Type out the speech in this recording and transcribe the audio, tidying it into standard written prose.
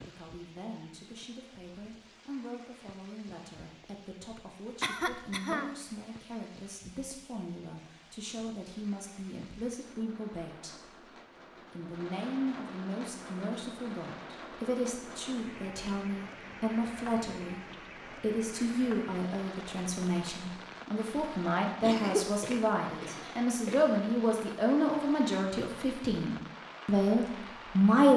The colleague then took a sheet of paper and wrote the following letter, at the top of which he put in very small characters this formula to show that he must be implicitly reprobate. In the name of the most merciful God. If it is the truth they tell me, and not flattery, it is to you I owe the transformation. On the fortnight, the house was divided, and Mr. Daubeny was the owner of a majority of 15. Well, my